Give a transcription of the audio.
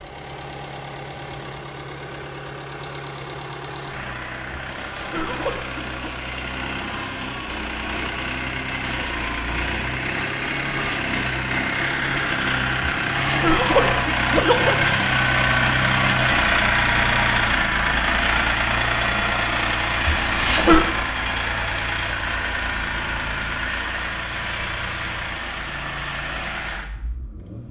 (no speech)